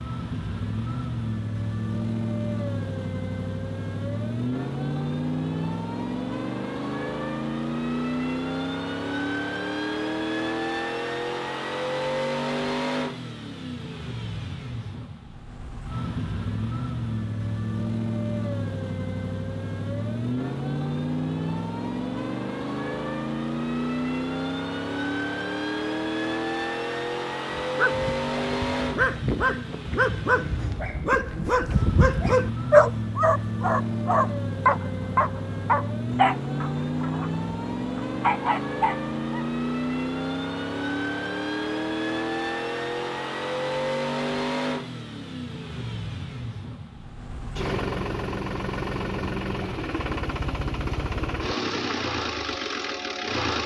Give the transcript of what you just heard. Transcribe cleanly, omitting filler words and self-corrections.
(no speech)